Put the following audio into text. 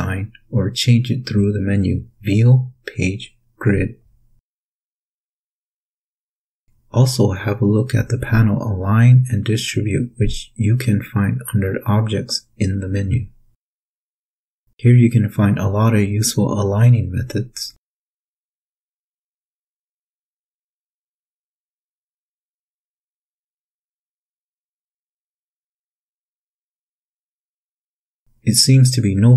sign or change it through the menu View Page Grid. Also have a look at the panel Align and Distribute, which you can find under Objects in the menu. Here you can find a lot of useful aligning methods. It seems to be no